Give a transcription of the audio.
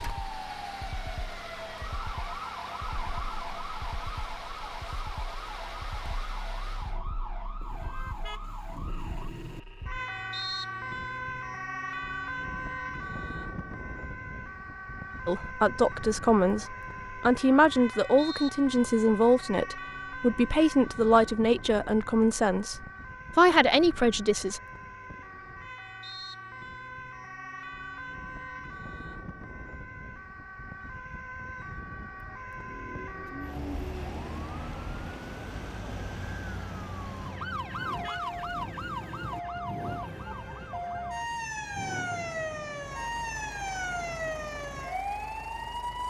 At Doctors' Commons, and he imagined that all the contingencies involved in it would be patent to the light of nature and common sense. If I had any prejudices,